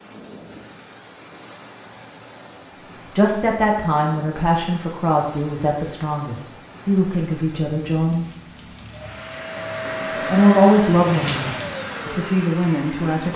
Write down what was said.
Just at that time when her passion for Crosby was at the strongest. We will think of each other, John. And we'll always love one another. To see the women, to ascertain